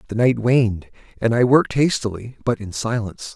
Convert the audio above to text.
The night waned, and I worked hastily, but in silence.